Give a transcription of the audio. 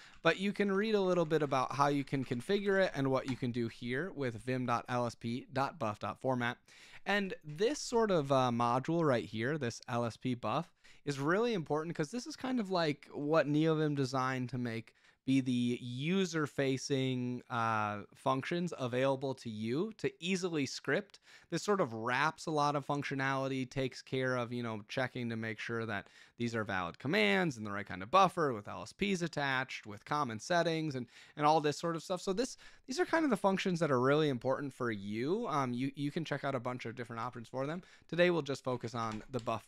but you can read a little bit about how you can configure it and what you can do here with vim.lsp.buff.format. And this sort of module right here, this LSP buff, is really important because this is kind of like what NeoVim designed to make be the user-facing functions available to you to easily script. This sort of wraps a lot of functionality, takes care of, you know, checking to make sure that these are valid commands and the right kind of buffer with LSPs attached, with common settings and all this sort of stuff. So these are kind of the functions that are really important for you. You can check out a bunch of different options for them. Today we'll just focus on the buff